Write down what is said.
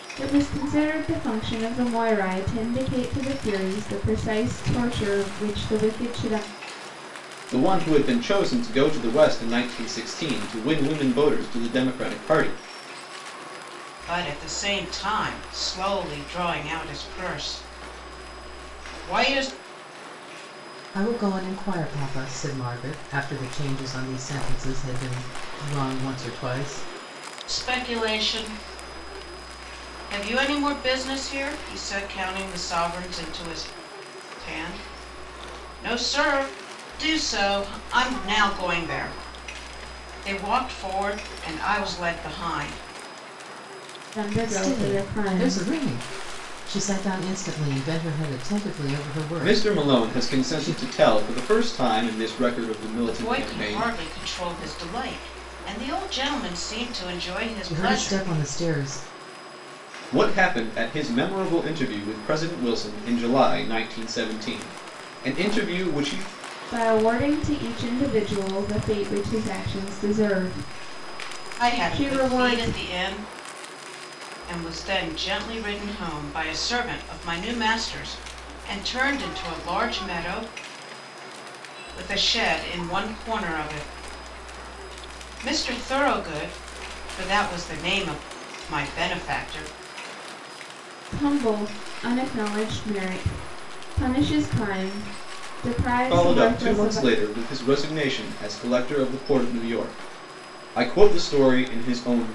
It was considered the function of the Moirai to indicate to the Furies the precise torture which the wicked should have. The one who had been chosen to go to the West in 1916 to win women voters to the Democratic Party. But at the same time, slowly drawing out his purse. Why is... I will go and inquire, Papa, said Margaret, after the changes on these sentences had been rung once or twice. Speculation. Have you any more business here? He said, counting the sovereigns into his hand. No, sir. Do so. I'm now going there. They walked forward, and I was led behind. There's a ringing. She sat down instantly and bent her head attentively over her work. Mr. Malone has consented to tell, for the first time in this record of the militant campaign... The boy could hardly control his delight, and the old gentleman seemed to enjoy his pleasure. He heard a step on the stairs. What happened at his memorable interview with President Wilson in July 1917? An interview which he... By awarding to each individual the fate which his actions deserved. I had a good feed at the inn, and was then gently ridden home by a servant of my new master's, and turned into a large meadow with a shed in one corner of it. Mr. Thorogood, for that was the name of my benefactor, humble, unacknowledged merit, punishes crime, deprives... Followed up 2 months later with his resignation as collector of the Port of New York. I quote the story in his own